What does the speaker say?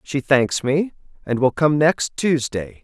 She thanks me and will come next Tuesday.